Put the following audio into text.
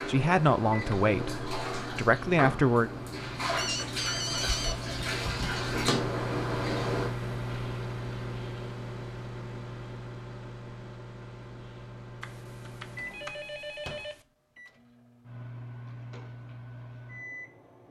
She had not long to wait. Directly afterward...